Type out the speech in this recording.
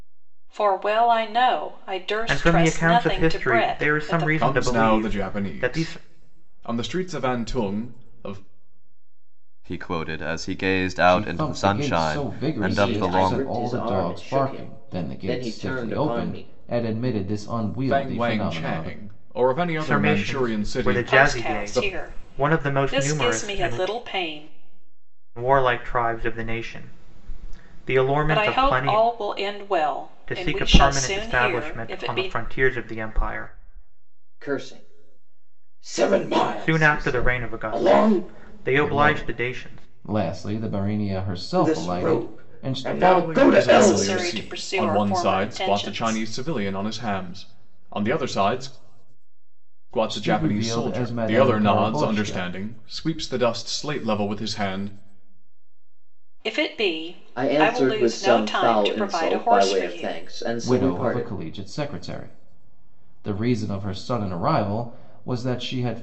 For well I know I durst trust nothing to Brett. And from the accounts of history, there is some reason to believe the Japanese. That these... On the streets of Antung, he quoted as he gazed out into the sunshine and up the long... all the dogs barking. Then the gates stiffly opened and admitted this unwieldy phenomenon. Or of any other Manchurian city. Where the Jazzy Gang, one of the most numerous and warlike tribes of the nation. The allurement of plenty all will end well, to seek a permanent establishment on the frontiers of the empire. Cursing. 7 miles. Soon after the reign of Augustus, they obliged the Dacians. Lastly, the Barinia herself alighted, and now go to hell. On one side squats a Chinese civilian on his hams. On the other side squats a Japanese soldier. The other nods, understanding, sweeps the dust slate level with his hand. If it be, I will lose no time to provide a horse for you. Thanks, and so widow of a collegiate secretary. The reason of her sudden arrival was that she had